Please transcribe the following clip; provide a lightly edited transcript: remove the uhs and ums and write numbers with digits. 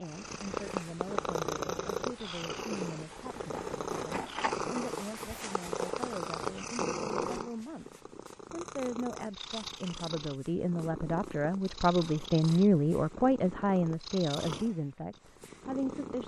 certain remote wonders are capable of seeing them as pet connections, and that ants recognize their fellows after an interval of several months. Since there is no abstract improbability in the Lepidoptera, which probably stand nearly or quite as high in the scale as these insects, having sufficient